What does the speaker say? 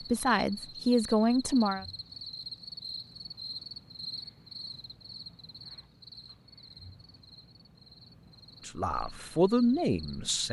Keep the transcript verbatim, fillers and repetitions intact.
Besides, he is going tomorrow. Laugh for the name's sake.